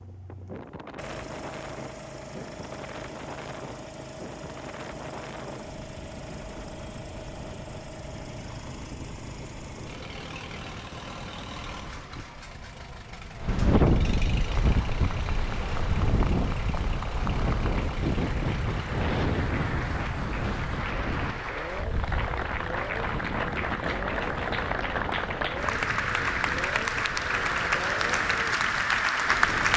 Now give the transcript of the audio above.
(no speech)